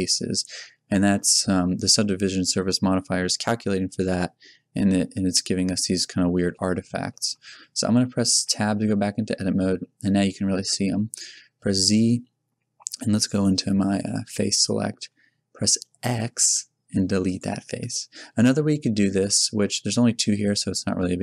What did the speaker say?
cases, and that's the subdivision service modifier is calculating for that, and it's giving us these kind of weird artifacts. So I'm going to press tab to go back into edit mode, and now you can really see them. Press Z, and let's go into my face select. Press X and delete that face. Another way you could do this, which there's only 2 here, so it's not really a big